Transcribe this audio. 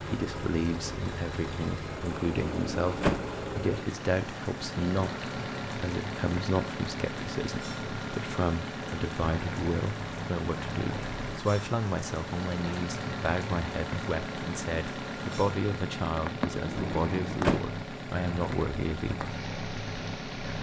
He disbelieves in everything, including himself, and yet his doubt helps him not, as it comes not from skepticism, but from a divided will to know what to do. So I flung myself on my knees, bowed my head and wept, and said, "The body of a child is as the body of the Lord. I am not worthy of thee."